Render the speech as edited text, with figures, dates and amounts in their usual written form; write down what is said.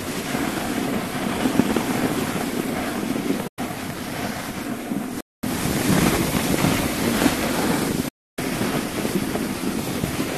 (no speech)